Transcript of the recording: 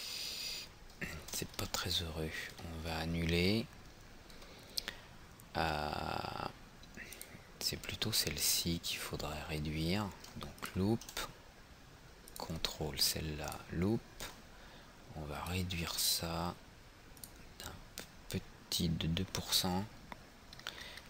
C'est pas très heureux. On va annuler. C'est plutôt celle-ci qu'il faudrait réduire. Donc loop. Contrôle celle-là. Loop. On va réduire ça d'un petit de 2%.